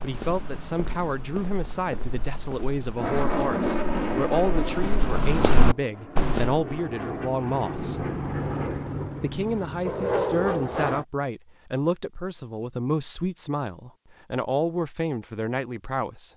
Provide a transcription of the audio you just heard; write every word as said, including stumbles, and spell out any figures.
but he felt that some power drew him aside through the desolate ways of a hoar forest, where all the trees were ancient and big, and all bearded with long moss. The king in the high seat stirred and sat upright, and looked at Perceval with a most sweet smile, and all were famed for their knightly prowess.